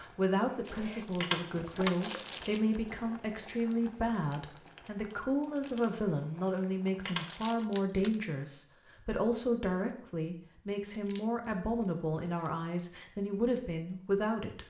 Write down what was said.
Without the principles of good will, they may become extremely bad; and the coolness of a villain not only makes him far more dangerous, but also directly makes him more abominable in our eyes than he would have been without it.